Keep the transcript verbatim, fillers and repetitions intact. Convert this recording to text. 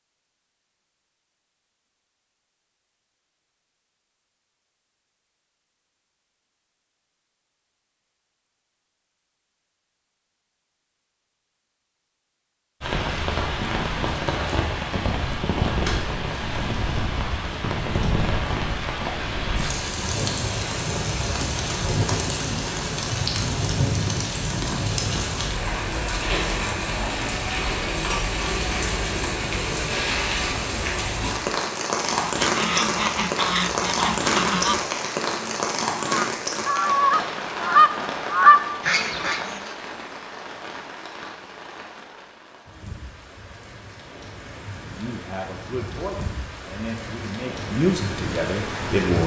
You have a good voice, and if we make music together, it will